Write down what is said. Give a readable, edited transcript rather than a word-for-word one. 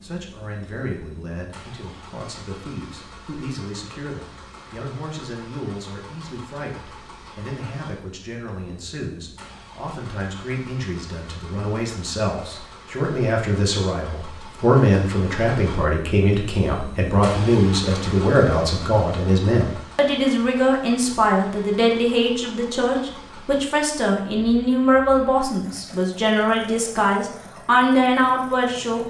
Such are invariably led into the haunts of the thieves, who easily secure them. Young horses and mules are easily frightened, and in the havoc which generally ensues, oftentimes great injury is done to the runaways themselves. Shortly after this arrival, 4 men from a trapping party came into camp and brought news as to the whereabouts of Gaunt and his men. But it is rigor inspired that the deadly hatred of the church, which festered in innumerable bosoms, was generally disguised under an outward show